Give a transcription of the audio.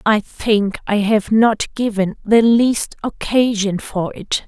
I think I have not given the least occasion for it.